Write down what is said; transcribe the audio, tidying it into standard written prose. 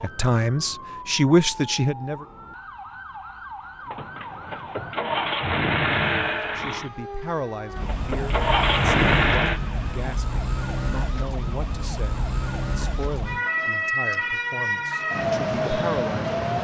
At times she wished that she had never. She should be paralyzed with fear, sitting white, gasping, not knowing what to say, and spoiling the entire performance. Should be paralyzed with